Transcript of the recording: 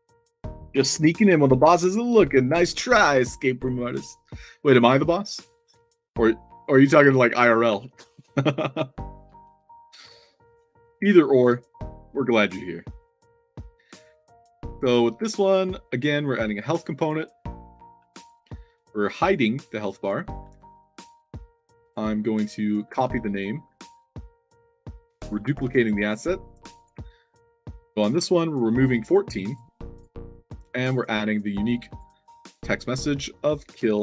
Just sneaking in when the boss isn't looking. Nice try, escape room artist. Wait, am I the boss? Or are you talking like IRL? Either or, we're glad you're here. So with this one, again, we're adding a health component. We're hiding the health bar. I'm going to copy the name. We're duplicating the asset. So on this one, we're removing 14. And we're adding the unique text message of kill